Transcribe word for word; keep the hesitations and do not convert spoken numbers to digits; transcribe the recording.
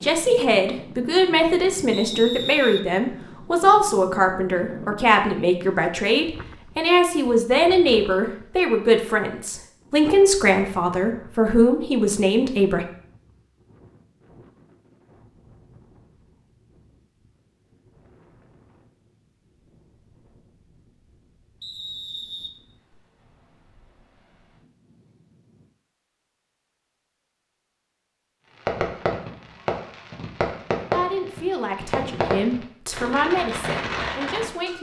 Jesse Head, the good Methodist minister that married them, was also a carpenter or cabinet maker by trade, and as he was then a neighbor, they were good friends. Lincoln's grandfather, for whom he was named Abraham. I didn't feel like touching him. It's for my medicine, and just wait